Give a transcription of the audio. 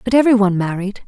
But everyone married.